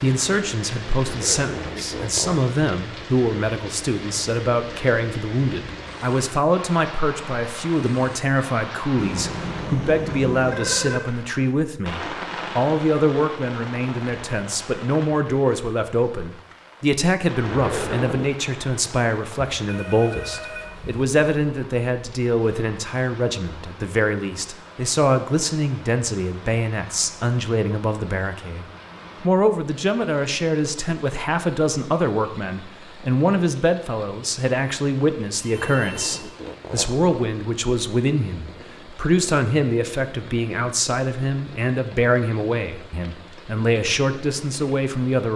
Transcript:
The insurgents had posted sentinels, and some of them, who were medical students, set about caring for the wounded. I was followed to my perch by a few of the more terrified coolies, who begged to be allowed to sit up in the tree with me. All the other workmen remained in their tents, but no more doors were left open. The attack had been rough and of a nature to inspire reflection in the boldest. It was evident that they had to deal with an entire regiment, at the very least. They saw a glistening density of bayonets undulating above the barricade. Moreover, the Jem'Hadar shared his tent with half a dozen other workmen, and one of his bedfellows had actually witnessed the occurrence. This whirlwind, which was within him, produced on him the effect of being outside of him and of bearing him away, and lay a short distance away from the other